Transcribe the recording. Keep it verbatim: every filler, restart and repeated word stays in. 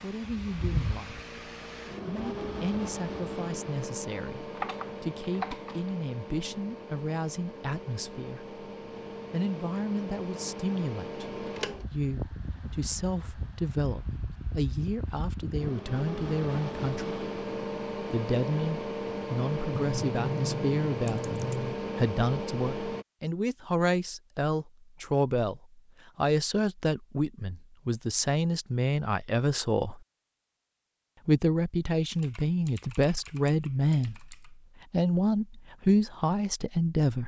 Whatever you do in life, make any sacrifice necessary to keep in an ambition-arousing atmosphere, an environment that will stimulate you to self-development. A year after their return to their own country, the deadening, non-progressive atmosphere about them had done its work. And with Horace L. Traubel, I assert that Whitman was the sanest man I ever saw, with the reputation of being its best read man, and one whose highest endeavor